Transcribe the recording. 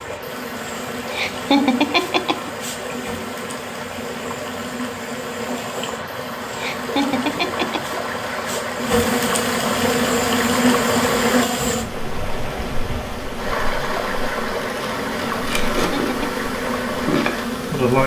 (no speech)